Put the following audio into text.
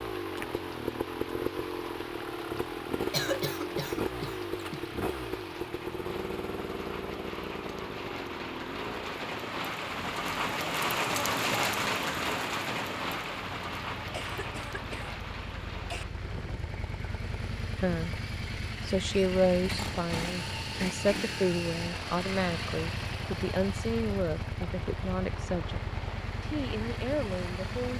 So she arose finally and set the food away automatically with the unseeing look of the hypnotic subject. Tea in the heirloom, the Holy